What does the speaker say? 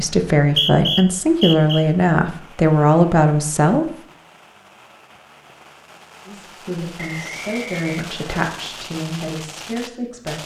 to Fairyfoot, and singularly enough, they were all about himself. He became so very much attached to him that he scarcely expressed